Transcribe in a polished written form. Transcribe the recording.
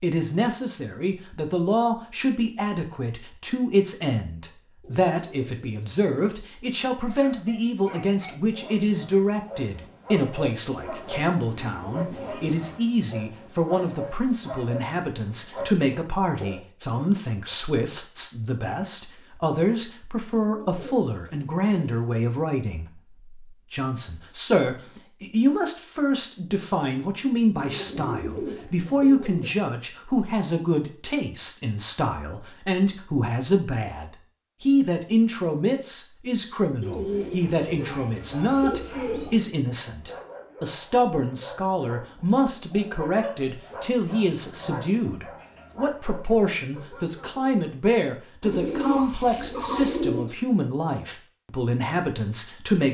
It is necessary that the law should be adequate to its end, that, if it be observed, it shall prevent the evil against which it is directed. In a place like Campbelltown, it is easy for one of the principal inhabitants to make a party. Some think Swift's the best, others prefer a fuller and grander way of writing. Johnson: Sir, you must first define what you mean by style before you can judge who has a good taste in style and who has a bad. He that intromits is criminal. He that intromits not is innocent. A stubborn scholar must be corrected till he is subdued. What proportion does climate bear to the complex system of human life? Inhabitants to make